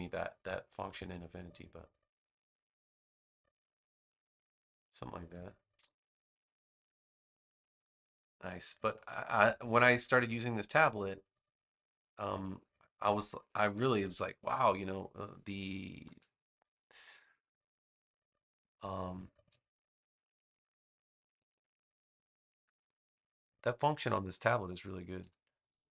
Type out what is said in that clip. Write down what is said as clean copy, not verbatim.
that function in Affinity, but something like that. Nice. But when I started using this tablet, I really was like, wow, you know, that function on this tablet is really good.